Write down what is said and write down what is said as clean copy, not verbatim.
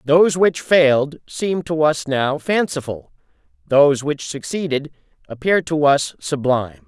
Those which failed seem to us now fanciful. Those which succeeded appear to us sublime.